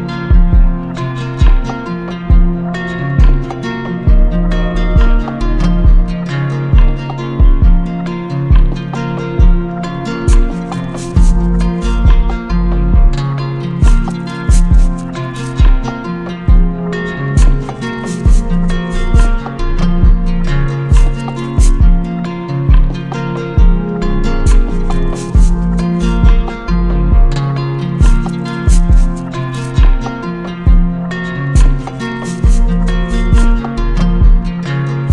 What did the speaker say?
(no speech)